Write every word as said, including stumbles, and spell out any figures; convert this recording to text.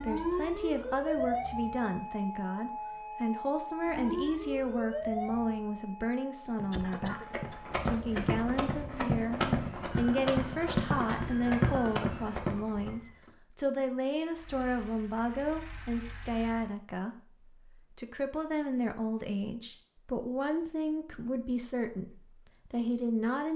There's plenty of other work to be done, thank God, and wholesomer and easier work than mowing with a burning sun on their backs, drinking gallons of beer, and getting first hot and then cold across the loins, till they lay in a store of lumbago and sciatica to cripple them in their old age. But one thing would be certain, that he did not